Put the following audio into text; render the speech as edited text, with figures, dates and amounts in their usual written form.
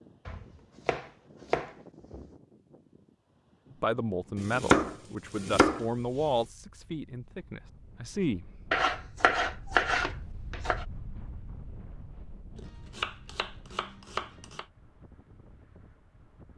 by the molten metal, which would thus form the walls 6 feet in thickness. I see.